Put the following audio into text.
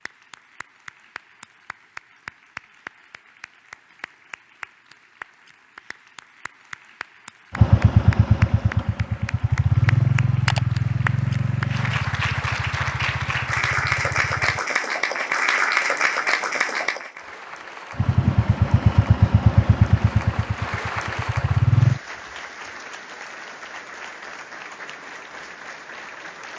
(no speech)